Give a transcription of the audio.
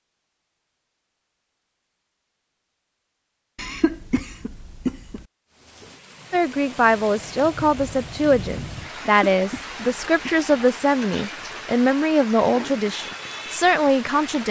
The other Greek Bible is still called the Septuagint, that is, the Scriptures of the 70, in memory of the old tradition. Certainly contradicts